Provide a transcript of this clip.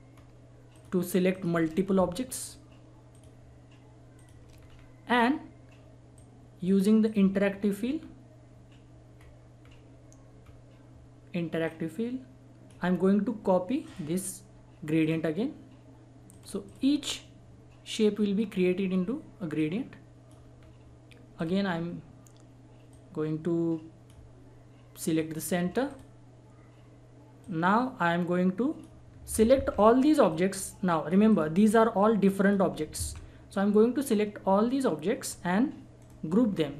to select multiple objects, and using the interactive fill, I'm going to copy this gradient again. So each shape will be created into a gradient. Again, I'm going to select the center. Now I am going to select all these objects. Now remember, these are all different objects. So I'm going to select all these objects and group them.